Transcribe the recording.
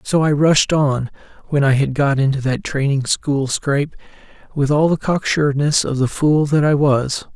So I rushed on when I had got into that training school scrape with all the cocksureness of the fool that I was.